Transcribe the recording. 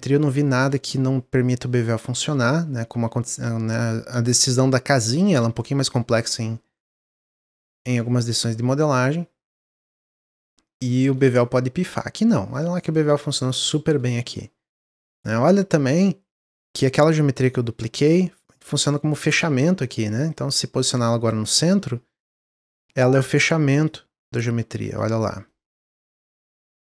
Eu não vi nada que não permita o BVA funcionar, né? Como aconteceu, né? A decisão da casinha, ela é um pouquinho mais complexa em algumas decisões de modelagem. E o BVA pode pifar. Aqui não. Olha lá que o BVA funciona super bem aqui. Né? Olha também que aquela geometria que eu dupliquei funciona como fechamento aqui, né? Então, se posicionar ela agora no centro, ela é o fechamento da geometria. Olha lá.